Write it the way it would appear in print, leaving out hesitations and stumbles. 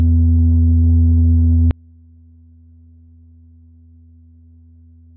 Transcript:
(no speech)